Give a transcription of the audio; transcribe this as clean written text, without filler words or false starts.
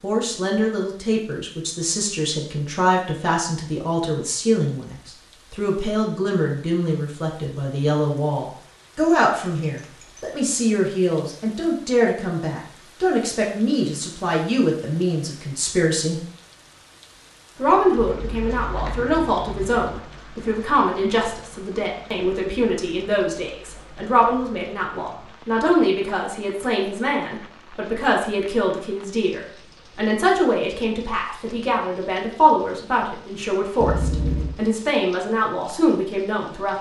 4 slender little tapers which the sisters had contrived to fasten to the altar with sealing wax threw a pale glimmer dimly reflected by the yellow wall. "Go out from here. Let me see your heels, and don't dare to come back. Don't expect me to supply you with the means of conspiracy." Robin Hood became an outlaw through no fault of his own, but through the common injustice of the dead, playing with impunity in those days, and Robin was made an outlaw, not only because he had slain his man, but because he had killed the king's deer. And in such a way it came to pass that he gathered a band of followers about him in Sherwood Forest, and his fame as an outlaw soon became known throughout